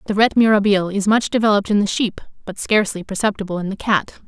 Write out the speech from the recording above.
The rete mirabile is much developed in the sheep, but scarcely perceptible in the cat.